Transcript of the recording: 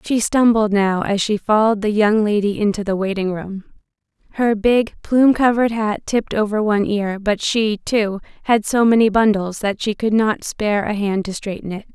She stumbled now as she followed the young lady into the waiting room. Her big, plume-covered hat tipped over one ear, but she, too, had so many bundles that she could not spare a hand to straighten it.